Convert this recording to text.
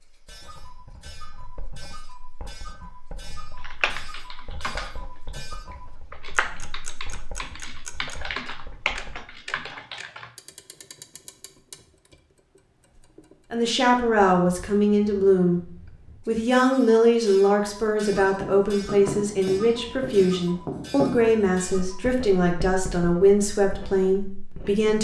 And the chaparral was coming into bloom, with young lilies and larkspurs about the open places in rich profusion. Old gray masses, drifting like dust on a wind-swept plain, began